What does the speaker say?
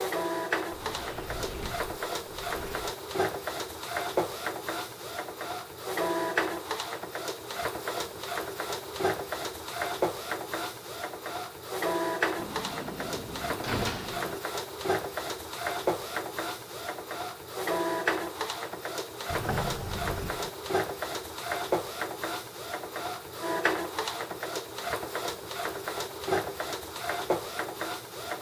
(no speech)